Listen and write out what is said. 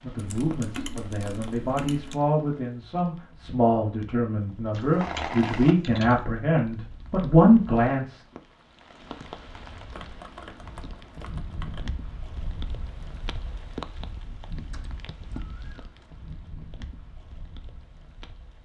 But the movements of the heavenly bodies fall within some small determined number which we can apprehend but one glance.